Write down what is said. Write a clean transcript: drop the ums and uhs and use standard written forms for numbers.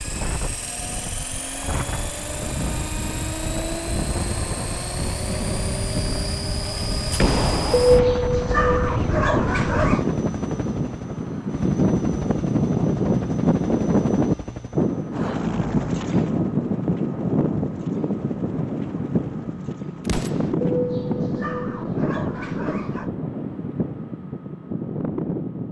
(no speech)